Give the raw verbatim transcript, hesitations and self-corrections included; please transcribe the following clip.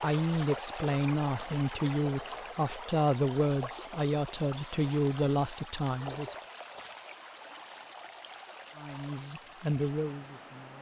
I need explain nothing to you after the words I uttered to you the last time this and arose with me.